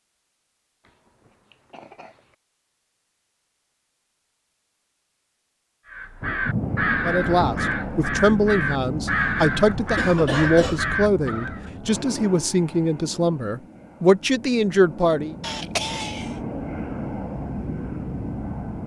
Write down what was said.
And at last, with trembling hands, I tugged at the hem of Eumolpus' clothing, just as he was sinking into slumber. "What should the injured party